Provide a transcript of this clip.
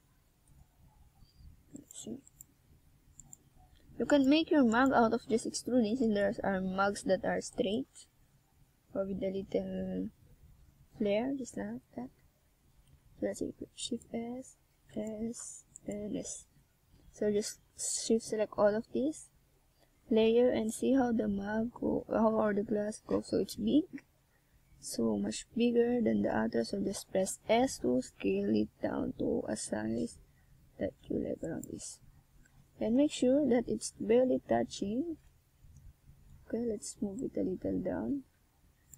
You can make your mug out of just extruding, since there are mugs that are straight or with a little flare, just like that. So let's say Shift S, S, and S. So just Shift select all of these, layer, and see how the mug or the glass goes. So it's big, so much bigger than the other. So just press S to scale it down to a size that you like around this. And make sure that it's barely touching. Okay, let's move it a little down.